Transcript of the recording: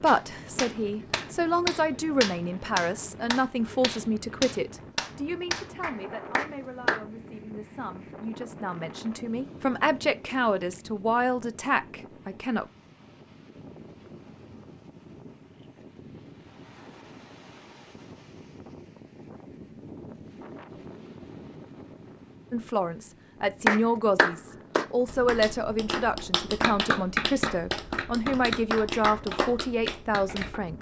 "But," said he, "so long as I do remain in Paris, and nothing forces me to quit it, do you mean to tell me that I may rely on receiving the sum you just now mentioned to me? From abject cowardice to wild attack I cannot in Florence at Signor Gozzi's. Also a letter of introduction to the Count of Monte Cristo, on whom I give you a draft of 48,000 francs.